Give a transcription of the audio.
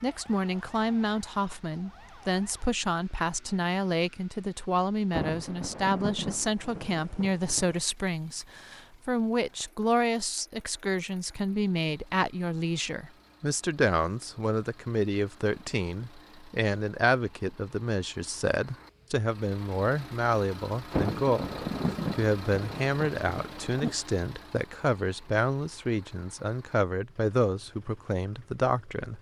Next morning climb Mount Hoffman, thence push on past Tenaya Lake into the Tuolumne Meadows and establish a central camp near the Soda Springs, from which glorious excursions can be made at your leisure. Mr. Downs, one of the Committee of 13, and an advocate of the measures, said to have been more malleable than gold, to have been hammered out to an extent that covers boundless regions uncovered by those who proclaimed the doctrine.